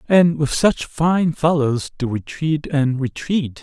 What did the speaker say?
And with such fine fellows to retreat and retreat.